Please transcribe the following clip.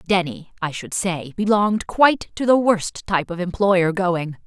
Denny, I should say, belonged quite to the worst type of employer going.